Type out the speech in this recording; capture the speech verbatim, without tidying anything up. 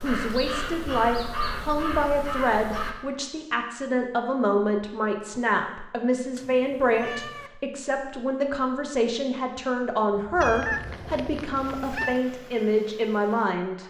whose wasted life hung by a thread which the accident of a moment might snap, of Missus Van Brandt, except when the conversation had turned on her, had become a faint image in my mind.